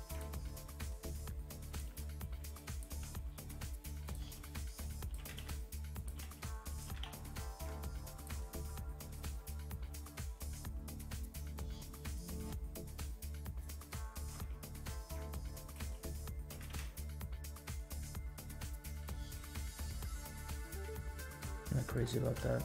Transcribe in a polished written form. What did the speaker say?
Not crazy about that.